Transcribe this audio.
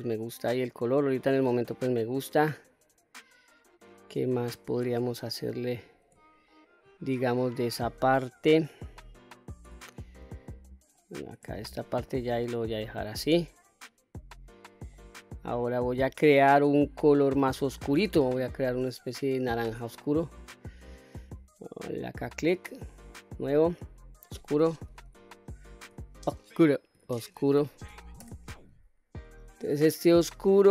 Me gusta ahí el color, ahorita en el momento pues me gusta. ¿Qué más podríamos hacerle, digamos, de esa parte? Bueno, acá esta parte ya ahí lo voy a dejar así. Ahora voy a crear un color más oscurito, voy a crear una especie de naranja oscuro. Acá clic, nuevo, oscuro, oscuro, oscuro. Entonces este oscuro